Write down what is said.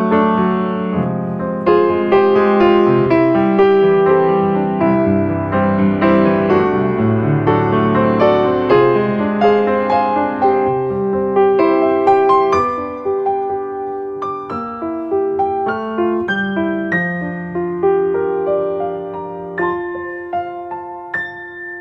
(no speech)